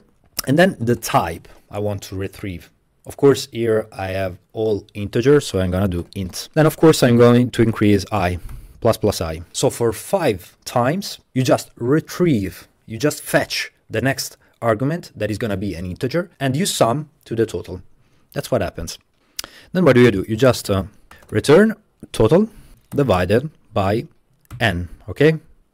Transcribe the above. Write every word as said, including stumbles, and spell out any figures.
And then the type I want to retrieve. Of course, here I have all integers, so I'm going to do int. Then, of course, I'm going to increase I, plus plus I. So for five times, you just retrieve, you just fetch the next argument that is going to be an integer, and you sum to the total. That's what happens. Then what do you do? You just uh, return total divided by n, okay?